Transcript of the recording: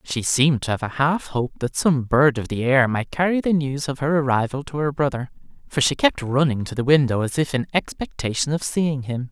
She seemed to have a half-hope that some bird of the air might carry the news of her arrival to her brother, for she kept running to the window as if in expectation of seeing him.